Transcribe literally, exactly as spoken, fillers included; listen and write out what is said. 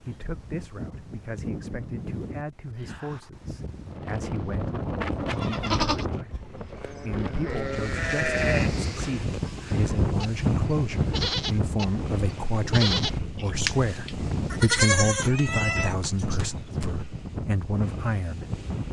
He took this route because he expected to add to his forces. As he went, and people chose just to succeed. It is a large enclosure in the form of a quadrangle, or square, which can hold thirty-five thousand persons, and one of iron.